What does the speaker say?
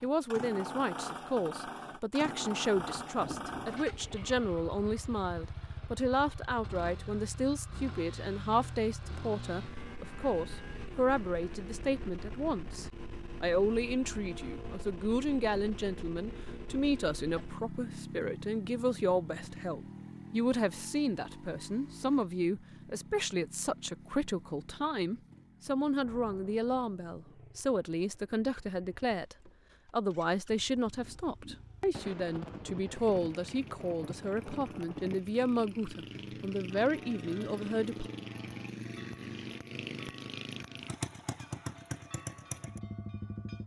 He was within his rights, of course, but the action showed distrust, at which the general only smiled, but he laughed outright when the still stupid and half-dazed porter, of course, corroborated the statement at once. "I only entreat you, as a good and gallant gentleman, to meet us in a proper spirit and give us your best help. You would have seen that person, some of you, especially at such a critical time." Someone had rung the alarm bell, so at least the conductor had declared. Otherwise they should not have stopped. "Surprise you then to be told that he called at her apartment in the Via Margutta on the very evening of her departure."